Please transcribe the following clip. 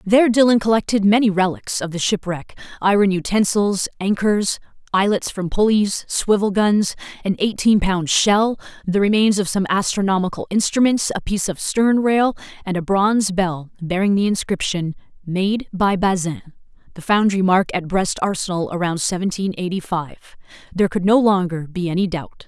There Dylan collected many relics of the shipwreck: iron utensils, anchors, eyelets from pulleys, swivel guns, an 18-pound shell, the remains of some astronomical instruments, a piece of stern rail, and a bronze bell bearing the inscription, "Made by Bazin," the foundry mark at Brest Arsenal around 1785. There could no longer be any doubt.